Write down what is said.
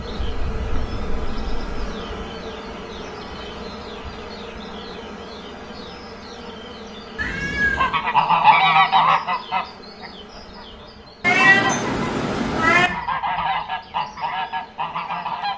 (no speech)